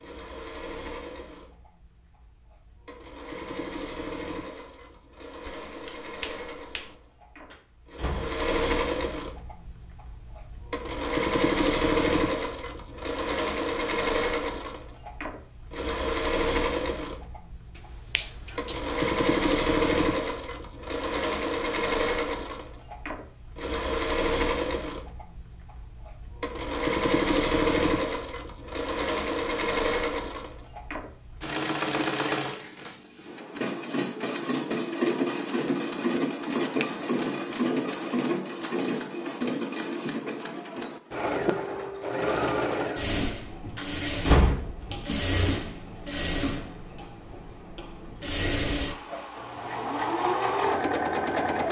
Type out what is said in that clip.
(no speech)